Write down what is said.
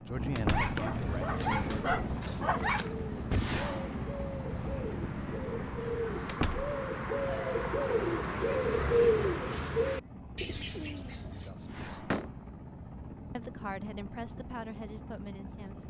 Georgiana again. Jesus. Justice. Of the card had impressed the powder-headed footman in Sam's